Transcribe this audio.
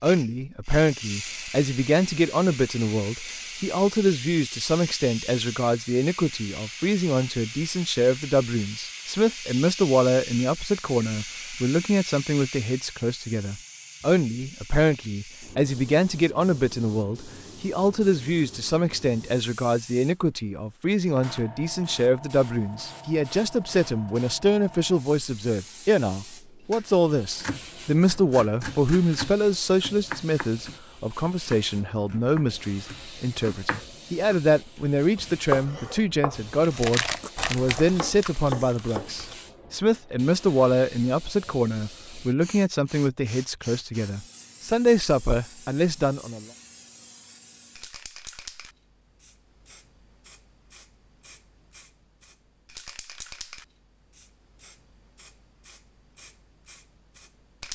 Only, apparently, as he began to get on a bit in the world, he altered his views to some extent as regards the iniquity of freezing on to a decent share of the doubloons. Smith and Mr. Waller in the opposite corner were looking at something with their heads close together. Only, apparently, as he began to get on a bit in the world, he altered his views to some extent as regards the iniquity of freezing on to a decent share of the doubloons. He had just upset him when a stern official voice observed, "Here now, what's all this?" Then Mr. Waller, for whom his fellow socialists' methods of conversation held no mysteries, interpreted. He added that, when they reached the tram, the two gents had got aboard, and was then set upon by the blokes. Smith and Mr. Waller in the opposite corner were looking at something with their heads close together. Sunday supper, unless done on a long...